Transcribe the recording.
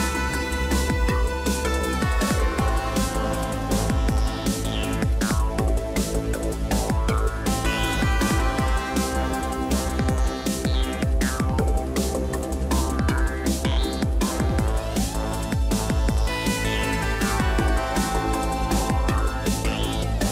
(no speech)